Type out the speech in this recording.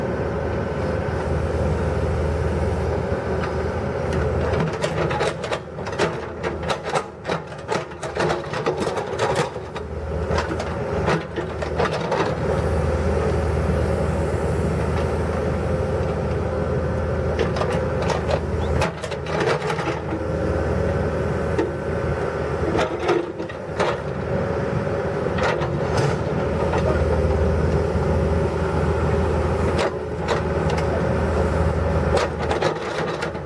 (no speech)